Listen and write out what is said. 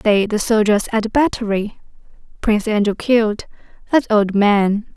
They the soldiers at the battery. Prince Andrew killed that old man.